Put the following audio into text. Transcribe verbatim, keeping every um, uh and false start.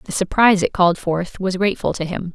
The surprise it called forth was grateful to him.